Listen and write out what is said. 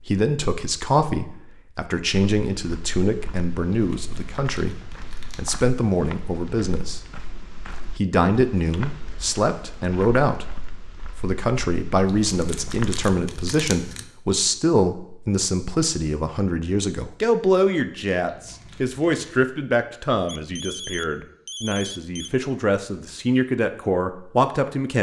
He then took his coffee, after changing into the tunic and burnous of the country, and spent the morning over business. He dined at noon, slept, and rode out, for the country, by reason of its indeterminate position, was still in the simplicity of 100 years ago. Go blow your jets. His voice drifted back to Tom as he disappeared. Nice as the official dress of the Senior Cadet Corps walked up to Mackenzie.